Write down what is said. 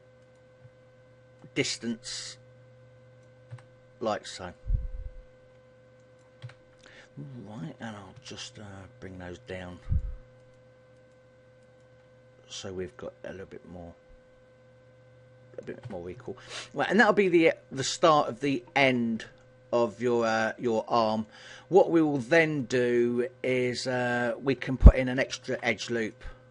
distance like so. Right, and I'll just bring those down so we've got a bit more equal. Right, and that'll be the start of the end of your arm. What we will then do is we can put in an extra edge loop